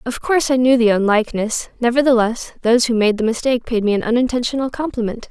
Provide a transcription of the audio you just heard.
Of course I knew the unlikeness. Nevertheless, those who made the mistake paid me an unintentional compliment.